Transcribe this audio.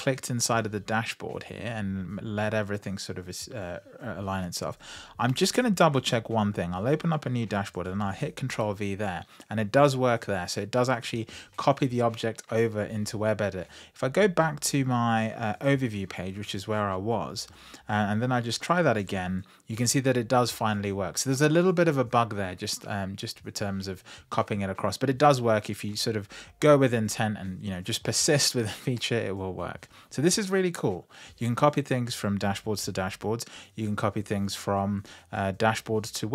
clicked inside of the dashboard here and let everything sort of align itself, I'm just going to double check one thing. I'll open up a new dashboard and I'll hit Control V there, and it does work there. So it does actually copy the object over into WebEdit. If I go back to my overview page, which is where I was, and then I just try that again, you can see that it does finally work. So there's a little bit of a bug there, just in terms of copying it across, but it does work if you sort of go with intent and just persist with a feature, it will work. So this is really cool. You can copy things from dashboards to dashboards. You can copy things from dashboards to